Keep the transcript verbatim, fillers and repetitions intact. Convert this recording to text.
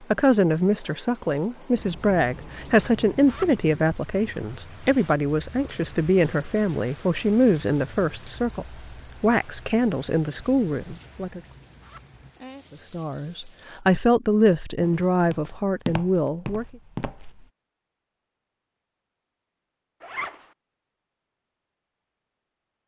A cousin of Mister Suckling, Missus Bragg, has such an infinity of applications. Everybody was anxious to be in her family, for she moves in the first circle. Wax candles in the schoolroom, like a the stars. I felt the lift and drive of heart and will working.